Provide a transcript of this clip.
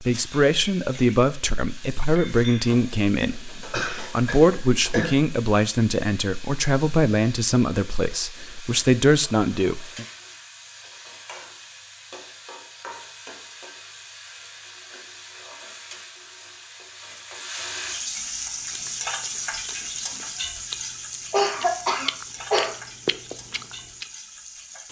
The expiration of the above term, a pirate brigantine came in, on board which the king obliged them to enter, or travel by land to some other place, which they durst not do.